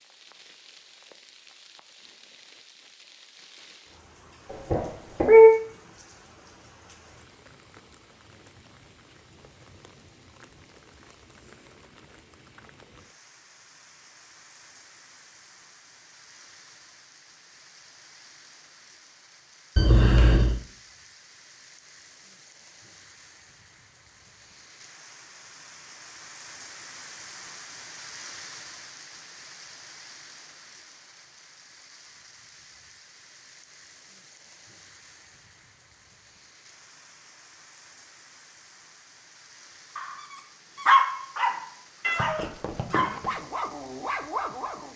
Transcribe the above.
(no speech)